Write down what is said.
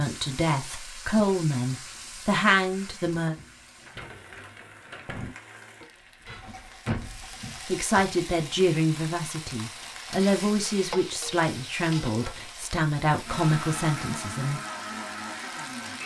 burnt to death, coalmen, the hanged, the excited their jeering vivacity, and their voices, which slightly trembled, stammered out comical sentences